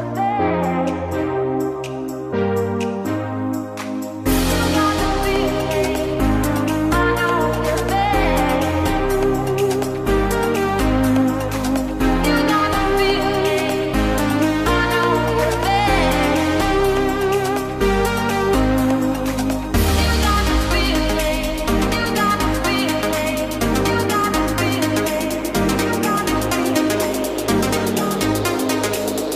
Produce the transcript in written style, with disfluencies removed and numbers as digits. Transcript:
(no speech)